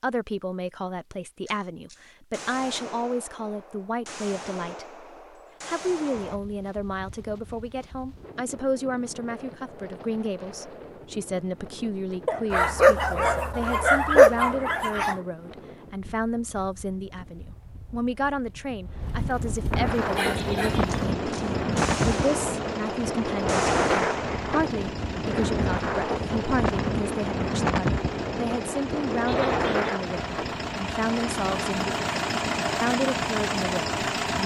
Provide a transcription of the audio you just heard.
Other people may call that place the Avenue, but I shall always call it the White Way of Delight. Have we really only another mile to go before we get home? I suppose you are Mr. Matthew Cuthbert of Green Gables, she said in a peculiarly clear, sweet voice. They had simply rounded a curve in the road and found themselves in the Avenue. When we got on the train, I felt as if everybody must be looking at me. With this, Matthew's companions were partly because she was out of breath, and partly because they had reached the button. They had simply rounded a curve in the road and found themselves in the Avenue.